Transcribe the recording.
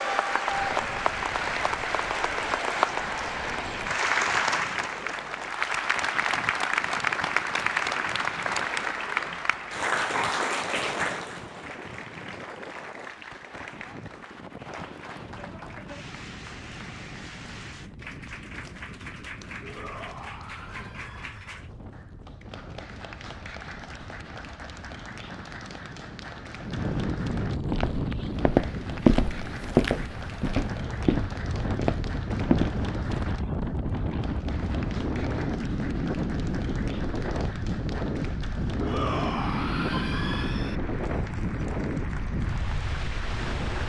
(no speech)